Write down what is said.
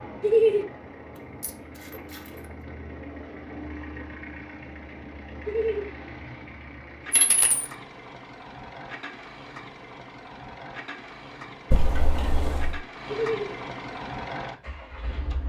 (no speech)